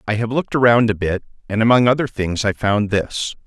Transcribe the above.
I have looked around a bit, and among other things, I found this.